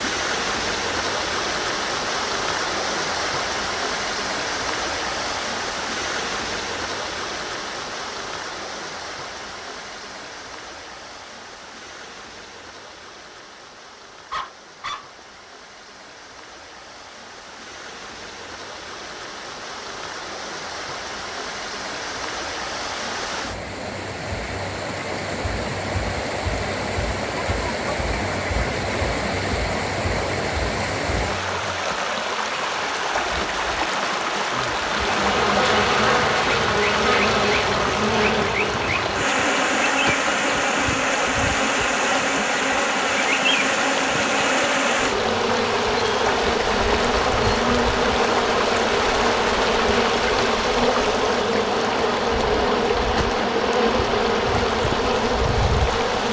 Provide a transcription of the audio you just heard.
(no speech)